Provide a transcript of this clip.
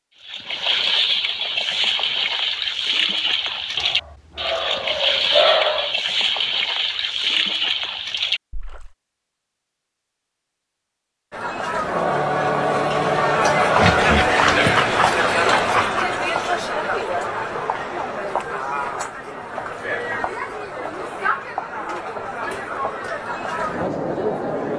(no speech)